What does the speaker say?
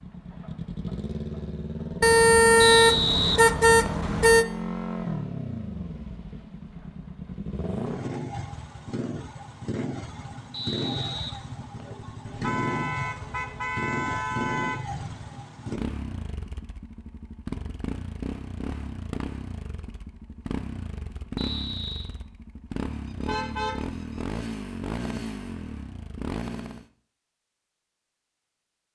(no speech)